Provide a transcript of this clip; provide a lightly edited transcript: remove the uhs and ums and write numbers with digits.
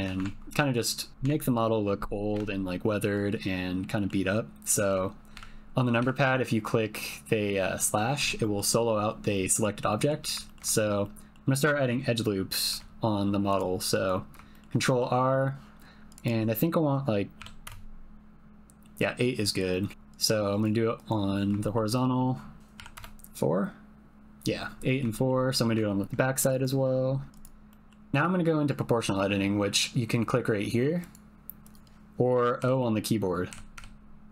and kind of just make the model look old and like weathered and kind of beat up. So on the number pad, if you click the slash, it will solo out the selected object. So I'm gonna start adding edge loops on the model. So Control R, and I think I want like, yeah, 8 is good. So I'm gonna do it on the horizontal 4. Yeah, 8 and 4. So I'm gonna do it on the back side as well. Now I'm gonna go into proportional editing, which you can click right here, or O on the keyboard.